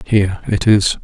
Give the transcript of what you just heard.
Here it is.